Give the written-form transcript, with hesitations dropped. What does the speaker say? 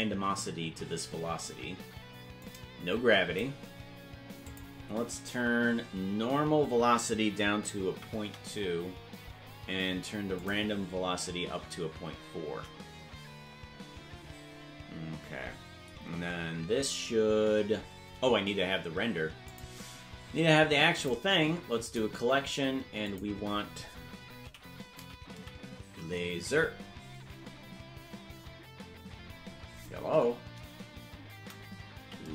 randomosity to this velocity. No gravity. Let's turn normal velocity down to a 0.2 and turn the random velocity up to a 0.4. Okay. And then this should... Oh, I need to have the render. Need to have the actual thing. Let's do a collection, and we want laser. Hello.